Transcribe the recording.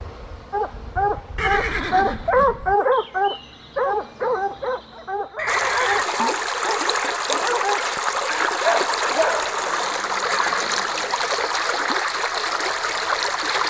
(no speech)